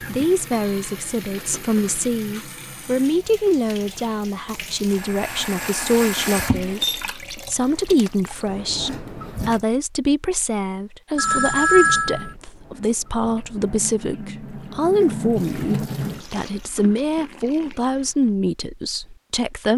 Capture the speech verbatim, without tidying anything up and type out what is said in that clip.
These various exhibits from the sea were immediately lowered down the hatch in the direction of the storage lockers, some to be eaten fresh, others to be preserved. As for the average depth of this part of the Pacific, I'll inform you that it's a mere four thousand meters. Check them